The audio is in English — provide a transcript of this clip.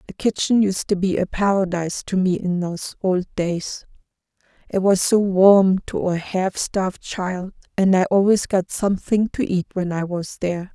The kitchen used to be a paradise to me in those old days. It was so warm to a half-starved child, and I always got something to eat when I was there.